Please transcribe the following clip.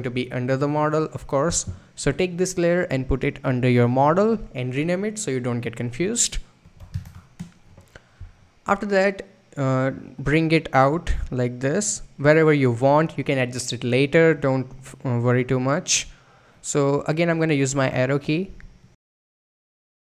to be under the model, of course. So take this layer and put it under your model and rename it so you don't get confused. After that, bring it out like this wherever you want. You can adjust it later, don't worry too much. So again, I'm going to use my arrow key